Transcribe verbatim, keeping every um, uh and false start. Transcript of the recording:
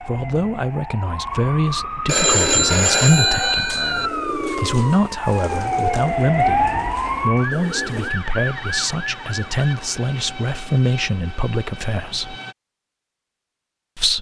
For although I recognize various difficulties in this undertaking, these were not, however, without remedy, nor once to be compared with such as attend the slightest reformation in public affairs.